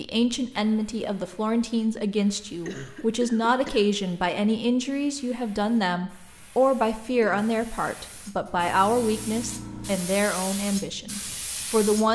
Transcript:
the ancient enmity of the Florentines against you, which is not occasioned by any injuries you have done them, or by fear on their part, but by our weakness and their own ambition. For the one